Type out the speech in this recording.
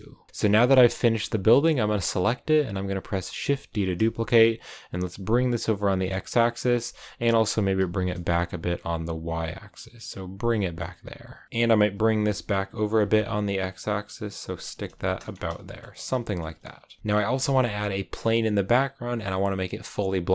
So now that I've finished the building, I'm going to select it and I'm going to press Shift D to duplicate, and let's bring this over on the X-axis and also maybe bring it back a bit on the Y-axis. So bring it back there. And I might bring this back over a bit on the X-axis, so stick that about there, something like that. Now I also want to add a plane in the background and I want to make it fully black.